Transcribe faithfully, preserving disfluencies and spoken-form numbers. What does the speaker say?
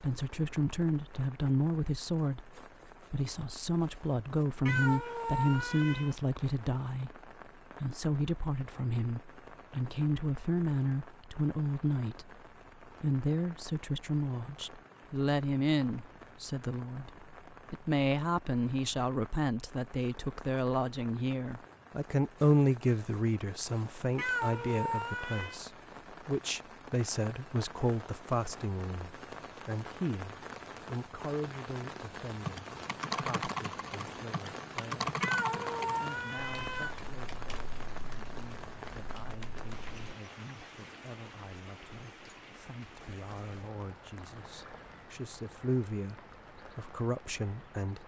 Then Sir Tristram turned to have done more with his sword, but he saw so much blood go from him that him seemed he was likely to die, and so he departed from him, and came to a fair manor to an old knight, and there Sir Tristram lodged. Let him in, said the lord. It may happen he shall repent that they took their lodging here. I can only give the reader some faint idea of the place, which, they said, was called the fasting room, and he, incorrigibly offended, fasted until and now such great pleasure comes me that I hate you as much as ever I loved you. Thanked be our Lord Jesus. Effluvia of corruption and